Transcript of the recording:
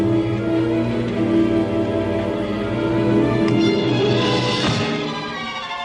(no speech)